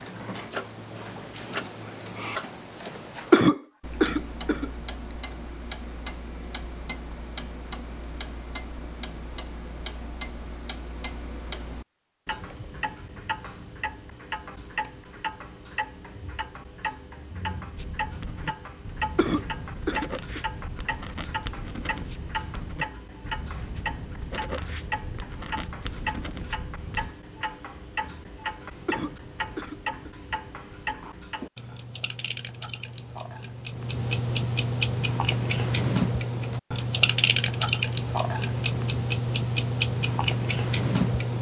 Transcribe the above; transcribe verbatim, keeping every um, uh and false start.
(no speech)